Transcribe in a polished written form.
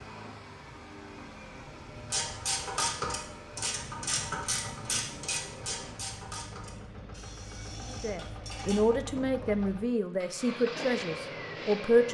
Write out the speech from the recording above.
In order to make them reveal their secret treasures or purchase